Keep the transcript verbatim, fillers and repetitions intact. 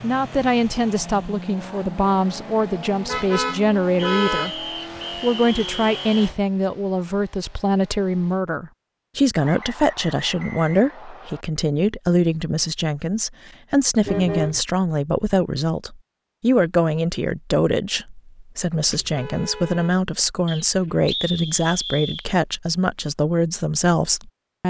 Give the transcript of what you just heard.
Not that I intend to stop looking for the bombs or the jump space generator either. We're going to try anything that will avert this planetary murder. She's gone out to fetch it, I shouldn't wonder, he continued, alluding to Missus Jenkins, and sniffing again strongly, but without result. You are going into your dotage, said Missus Jenkins, with an amount of scorn so great that it exasperated Ketch as much as the words themselves.